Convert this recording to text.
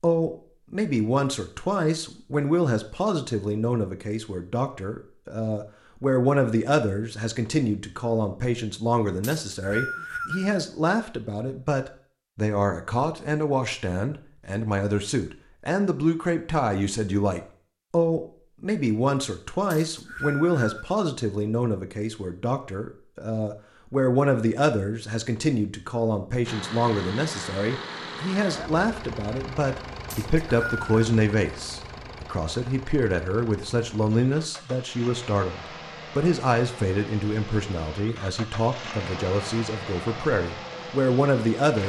Oh, maybe once or twice when Will has positively known of a case where one of the others has continued to call on patients longer than necessary. He has laughed about it, but they are a cot and a washstand, and my other suit, and the blue crepe tie you said you liked. Oh, maybe once or twice when Will has positively known of a case where one of the others has continued to call on patients longer than necessary. He has laughed about it, but... He picked up the cloisonné vase. Across it he peered at her with such loneliness that she was startled. But his eyes faded into impersonality as he talked of the jealousies of Gopher Prairie, where one of the others